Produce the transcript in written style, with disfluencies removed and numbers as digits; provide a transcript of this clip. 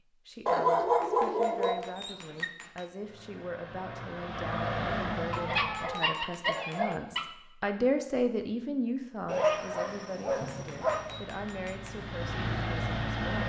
she added, speaking very rapidly, as if she were about to lay down a heavy burden which had oppressed her for months. I dare say that even you thought, as everybody else did, that I married Sir Percy because of his wealth.